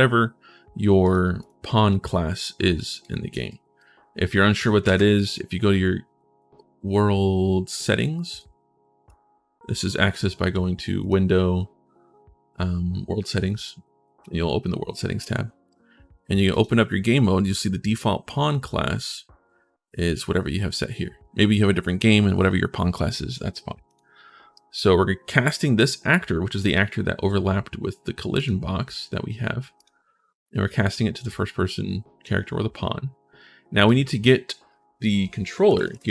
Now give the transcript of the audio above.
whatever your pawn class is in the game. If you're unsure what that is, if you go to your world settings, this is accessed by going to Window, World Settings. You'll open the World Settings tab, and you open up your game mode. You see the default pawn class is whatever you have set here. Maybe you have a different game, and whatever your pawn class is, that's fine. So we're casting this actor, which is the actor that overlapped with the collision box that we have, and we're casting it to the first person character or the pawn. Now we need to get the controller,